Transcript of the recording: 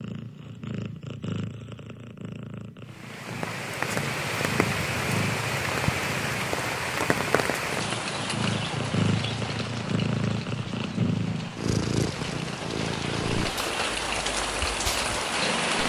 (no speech)